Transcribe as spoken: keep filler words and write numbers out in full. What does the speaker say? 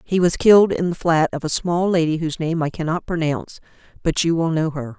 He was killed in the flat of a small lady whose name I cannot pronounce, but you will know her.